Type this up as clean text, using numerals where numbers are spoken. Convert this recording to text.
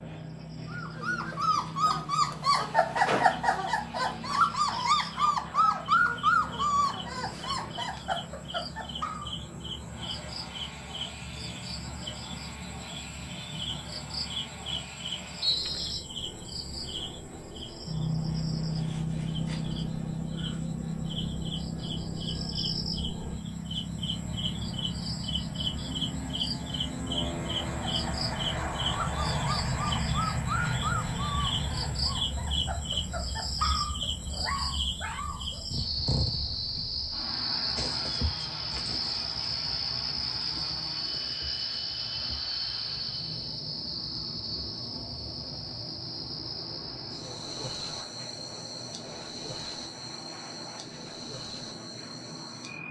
(no speech)